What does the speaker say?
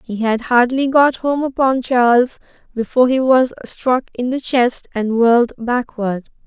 He had hardly got home upon Charles before he was struck in the chest and whirled backward.